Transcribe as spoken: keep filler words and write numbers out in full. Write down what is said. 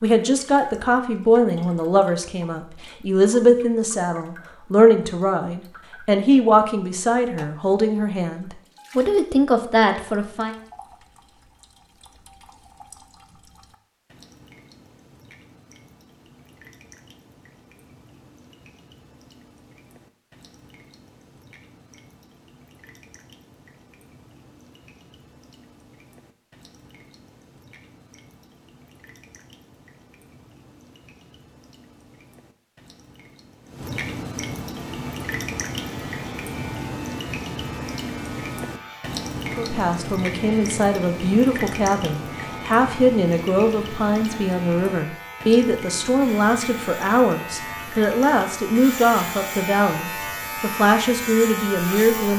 We had just got the coffee boiling when the lovers came up, Elizabeth in the saddle, learning to ride, and he walking beside her, holding her hand. What do you think of that for a fine... Past when we came in sight of a beautiful cabin, half hidden in a grove of pines beyond the river. Be that the storm lasted for hours, but at last it moved off up the valley. The flashes grew to be a mere glimpse